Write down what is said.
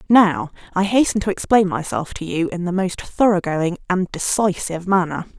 Now, I hasten to explain myself to you in the most thoroughgoing and decisive manner.